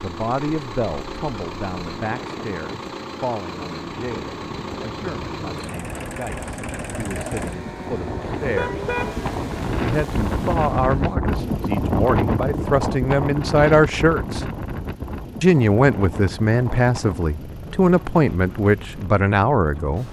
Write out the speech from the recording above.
The body of Bell tumbled down the back stairs, falling on the jailer, a German by the name of Geist, who was sitting at the foot of the stairs. We had to thaw our moccasins each morning by thrusting them inside our shirts. Virginia went with this man passively to an appointment which, but an hour ago,